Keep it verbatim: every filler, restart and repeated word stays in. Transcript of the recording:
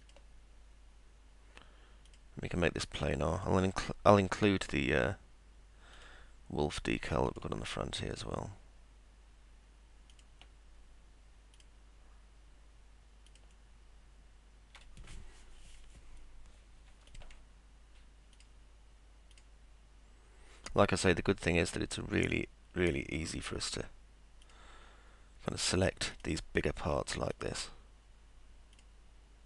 We can make this planar. I'll, inc I'll include the uh, wolf decal that we've got on the front here as well. Like I say, the good thing is that it's really, really easy for us to kind of select these bigger parts like this.